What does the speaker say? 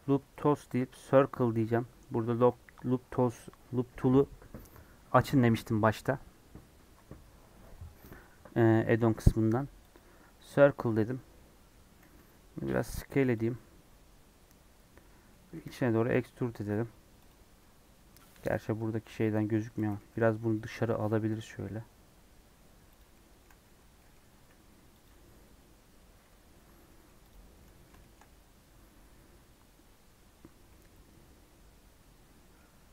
loop tools deyip circle diyeceğim. Burada loop tool'u açın demiştim başta. Add-on kısmından. Circle dedim. Biraz scale edeyim. İçine doğru extrude edelim. Gerçi buradaki şeyden gözükmüyor. Biraz bunu dışarı alabiliriz şöyle.